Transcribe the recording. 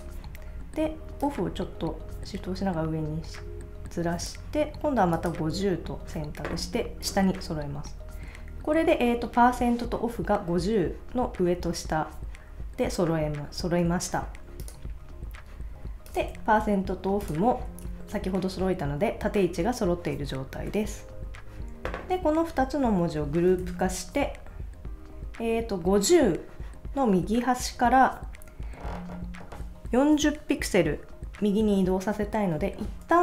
でオフをちょっとシフトをしながら上にずらして、今度はまた50と選択して下に揃えます。これで、パーセントとオフが50の上と下で揃いました。でパーセントとオフも先ほど揃えたので縦位置が揃っている状態です。でこの2つの文字をグループ化して、50の右端から40ピクセル右に移動させたいので、一旦